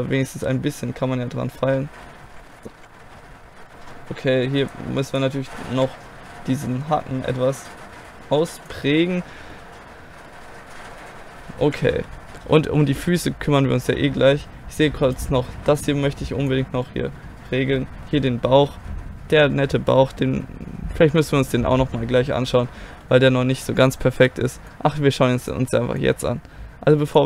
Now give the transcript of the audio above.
Wenigstens ein bisschen kann man ja dran feilen. Okay, hier müssen wir natürlich noch diesen Haken etwas ausprägen. Okay. Und um die Füße kümmern wir uns ja eh gleich. Ich sehe kurz noch, das hier möchte ich unbedingt noch hier regeln. Hier den Bauch. Der nette Bauch, vielleicht müssen wir uns den auch noch mal gleich anschauen, weil der noch nicht so ganz perfekt ist. Ach, wir schauen uns einfach jetzt an. Also bevor